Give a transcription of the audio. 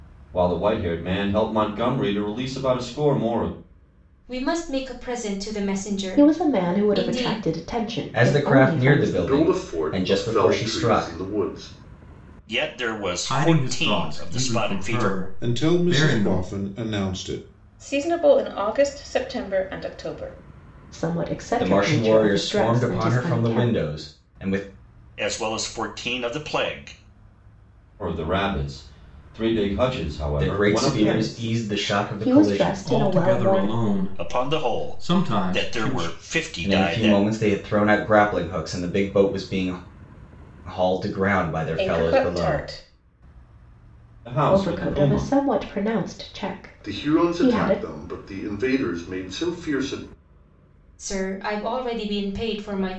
while the white-haired man helped Montgomery to release about a score more of... We must make a present to the messenger. He was a man who would have attracted attention. As the craft neared the building, and just before she struck... Yet there was 14 of the spotted fever. Until Mrs. Boffin announced it. Seasonable in August, September, and October. Somewhat eccentric. The Martian warriors swarmed upon her from the windows, and with... As well as 14 of the plague. Or the rabbits. 3 big hutches, however. The great spears eased the shock of the collision. Altogether alone. Upon the whole, sometimes that there were 50 died. In a few moments they had thrown out grappling hooks, and the big boat was being hauled to ground by their fellows below. The overcoat of a somewhat pronounced check. The Hurons attacked them, but the invaders made so fierce a... Sir, I've already been paid for my